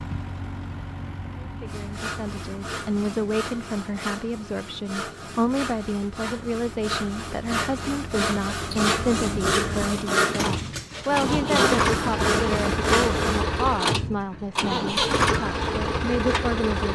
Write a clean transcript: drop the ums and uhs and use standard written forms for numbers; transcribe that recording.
Figuring percentages and was awakened from her happy absorption only by the unpleasant realization that her husband was not in sympathy with her ideas at all. Well, he's evidently popular as a gold in the car, smiled Miss Maggie. Made this organization